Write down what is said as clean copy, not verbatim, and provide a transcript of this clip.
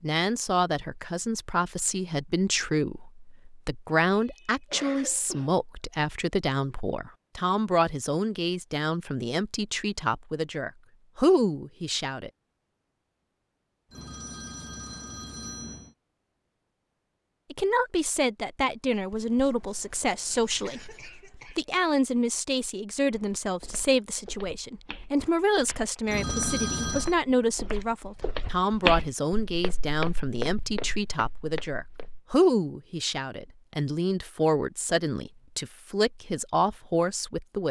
Nan saw that her cousin's prophecy had been true. The ground actually smoked after the downpour. Tom brought his own gaze down from the empty treetop with a jerk. "Hoo!" he shouted. It cannot be said that that dinner was a notable success socially. The Allens and Miss Stacy exerted themselves to save the situation, and Marilla's customary placidity was not noticeably ruffled. Tom brought his own gaze down from the empty treetop with a jerk. "Hoo!" he shouted, and leaned forward suddenly to flick his off horse with the whip.